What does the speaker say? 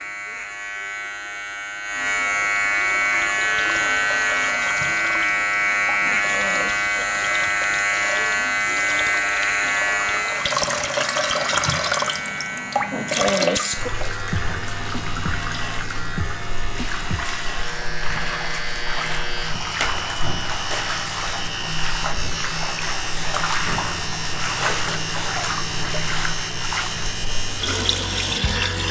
Okay,